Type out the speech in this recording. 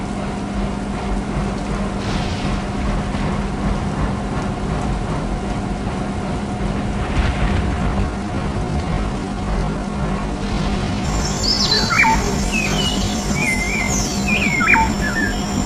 (no speech)